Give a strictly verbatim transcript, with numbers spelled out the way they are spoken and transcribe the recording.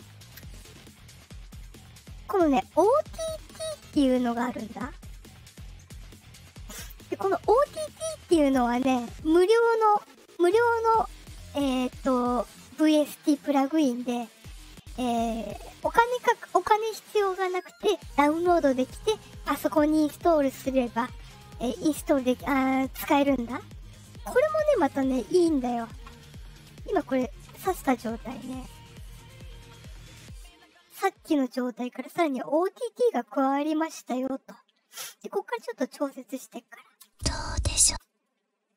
このね、オーティーティー っていうのがあるんだ。で、この オーティーティー っていうのはね、無料の、無料の、えっと、ブイエスティー プラグインで、えー、お金か、お金必要がなくて、ダウンロードできて、パソコンにインストールすれば、えー、インストールでき、あー、使えるんだ。これもね、またね、いいんだよ。今これ、刺した状態ね。さっきの状態からさらに オーティーティー が加わりましたよと。で、ここからちょっと調節してから。どうでしょう。